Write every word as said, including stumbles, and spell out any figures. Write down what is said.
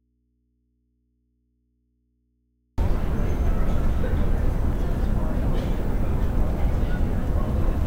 (no speech)